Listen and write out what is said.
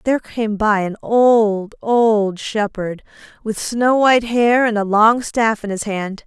there came by an old shepherd, with snow-white hair and a long staff in his hand.